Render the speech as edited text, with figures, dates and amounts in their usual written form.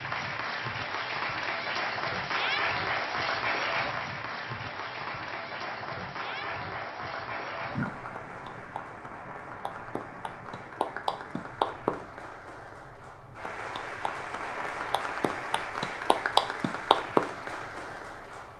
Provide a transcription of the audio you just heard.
(no speech)